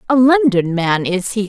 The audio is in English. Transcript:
A London man, is he?